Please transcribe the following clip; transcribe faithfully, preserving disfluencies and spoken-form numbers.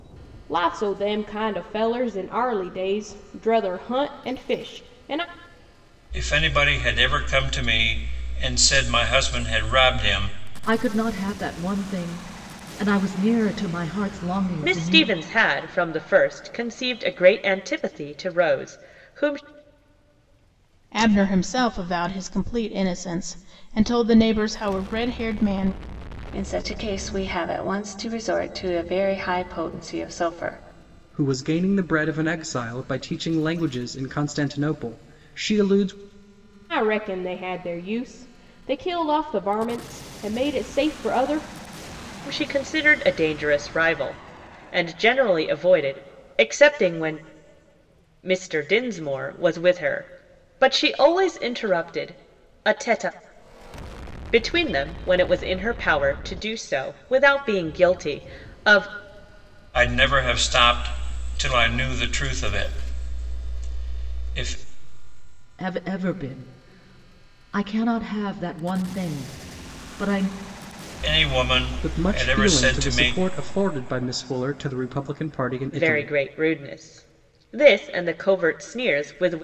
Lots o' them kind of fellers in arly days druther hunt and fish, and I... If anybody had ever come to me and said my husband had robbed him, I could not have that one thing, and I was nearer to my heart's longing. Miss Stevens had, from the first, conceived a great antipathy to Rose, whom... Abner himself avowed his complete innocence, and told the neighbors how a red-haired man... In such a case we have at once to resort to a very high potency of sulphur. Who was gaining the bread of an exile by teaching languages in Constantinople. She alludes... I reckon they had their use. They killed off the varmints, and made it safe for other... She considered a dangerous rival, and generally avoided, excepting when Mister Dinsmore was with her. But she always interrupted a tete between them when it was in her power to do so, without being guilty of... I'd never have stopped till I knew the truth of it. If... have ever been. I cannot have that one thing, but I... Any woman with much had ever said to, to the me... support afforded by Miss Fuller to the Republican Party in Italy. Very great rudeness. This and the covert sneers with